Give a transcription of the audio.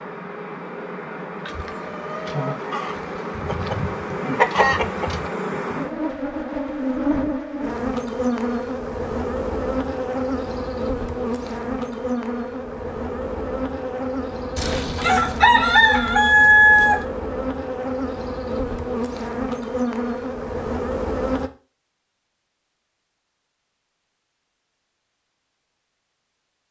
(no speech)